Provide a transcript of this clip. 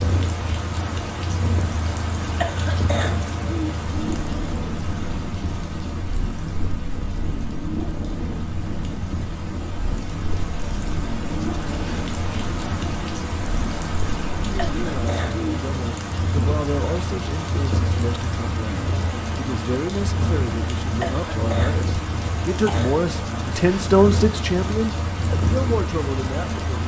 The brother also influences logical planning. It is very necessary that we should live up to our habits. It took Morris 10 stone sticks, champion. No more trouble than that before